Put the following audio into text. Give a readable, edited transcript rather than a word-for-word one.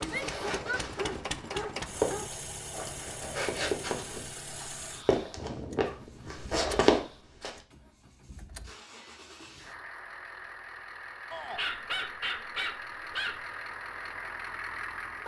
(no speech)